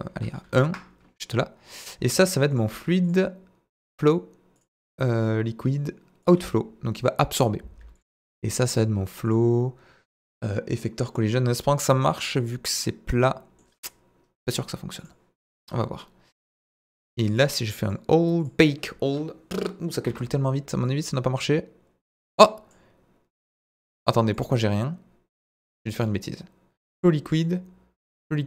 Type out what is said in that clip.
allez, à 1, juste là. Et ça va être mon fluid flow liquid outflow. Donc il va absorber. Et ça va être mon flow effector collision. En espérant que ça marche, vu que c'est plat, pas sûr que ça fonctionne. On va voir. Et là, si je fais un hold, bake, hold, ça calcule tellement vite. À mon avis, ça n'a pas marché. Oh! Attendez, pourquoi j'ai rien? Je vais faire une bêtise. Flow liquid